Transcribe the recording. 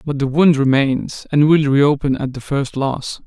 but the wound remains and will reopen at the first loss.